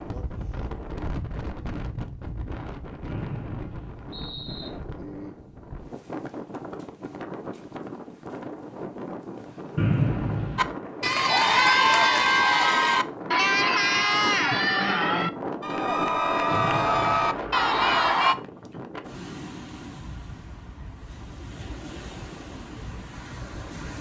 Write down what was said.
Ok. Mm,